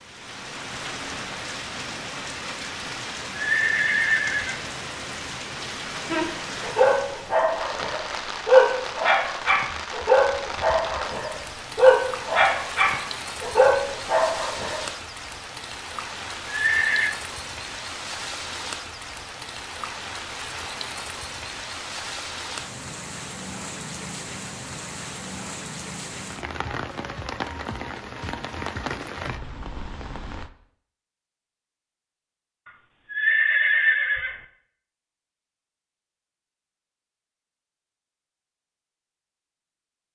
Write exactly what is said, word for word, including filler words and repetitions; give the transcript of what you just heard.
(no speech)